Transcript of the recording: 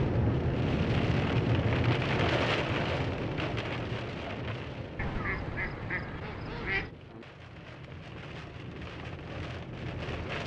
(no speech)